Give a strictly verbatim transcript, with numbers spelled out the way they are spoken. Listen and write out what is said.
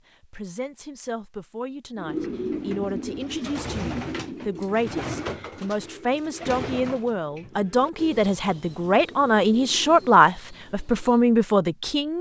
presents himself before you tonight in order to introduce to you the greatest, the most famous donkey in the world, a donkey that has had the great honor in his short life of performing before the king,